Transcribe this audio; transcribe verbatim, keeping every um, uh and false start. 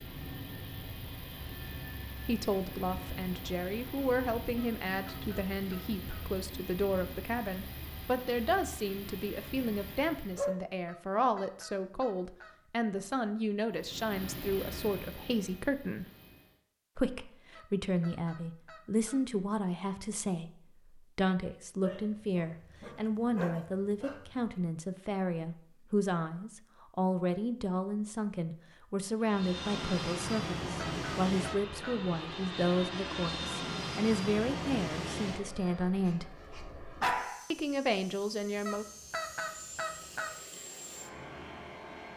He told Bluff and Jerry, who were helping him add to the handy heap close to the door of the cabin, but there does seem to be a feeling of dampness in the air for all it's so cold, and the sun, you notice, shines through a sort of hazy curtain. "Quick," returned the Abbé. "Listen to what I have to say." Dantes looked in fear and wonder at the livid countenance of Faria, whose eyes, already dull and sunken, were surrounded by purple circles, while his lips were white as those of a corpse, and his very hair seemed to stand on end. Speaking of angels and your mo-